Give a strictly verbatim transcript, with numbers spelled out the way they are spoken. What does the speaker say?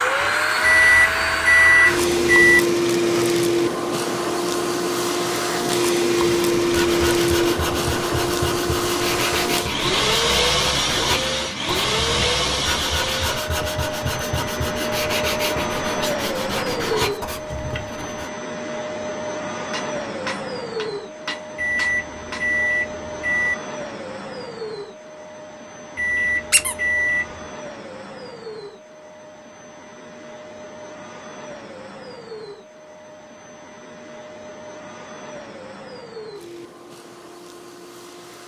(no speech)